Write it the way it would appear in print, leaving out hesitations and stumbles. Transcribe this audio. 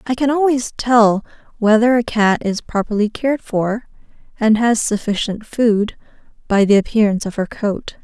I can always tell whether a cat is properly cared for and has sufficient food by the appearance of her coat.